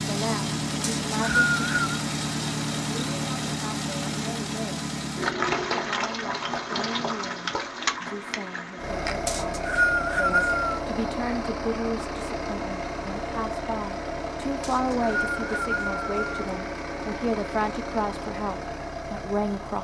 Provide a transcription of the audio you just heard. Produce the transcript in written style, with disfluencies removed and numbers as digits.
To bitterest disappointment when it passed by, too far away to see the signals waved to them or hear the frantic cries for help that rang across